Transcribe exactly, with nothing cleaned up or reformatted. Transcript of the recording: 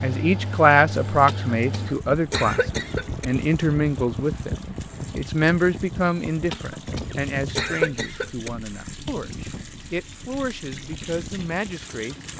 As each class approximates to other classes and intermingles with them, its members become indifferent and as strangers to one another. Flourish. It flourishes because the magistrates